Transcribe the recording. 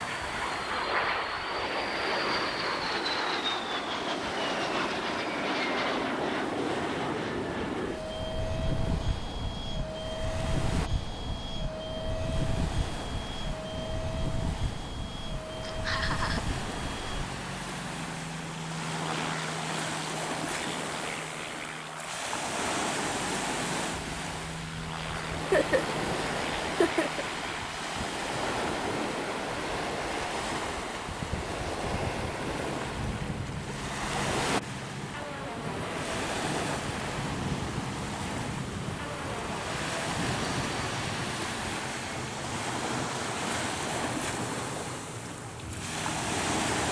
(no speech)